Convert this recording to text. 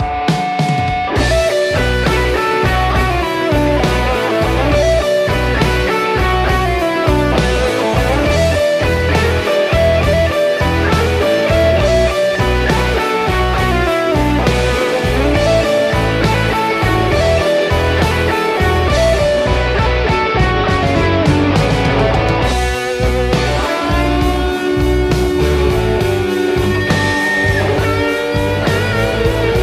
(no speech)